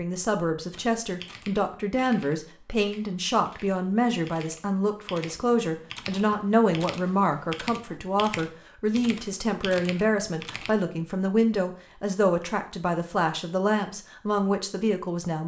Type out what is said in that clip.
the suburbs of Chester, and Dr. Danvers, pained and shocked beyond measure by this unlooked for disclosure, and not knowing what remark or comfort to offer, relieved his temporary embarrassment by looking from the window, as though attracted by the flash of the lamps, among which the vehicle was now moving.